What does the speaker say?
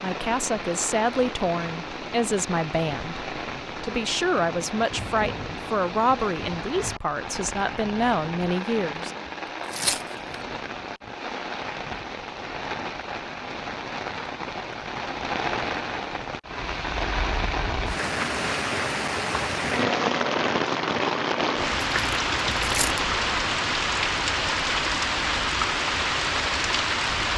My cassock is sadly torn, as is my band. To be sure, I was much frightened, for a robbery in these parts has not been known many years.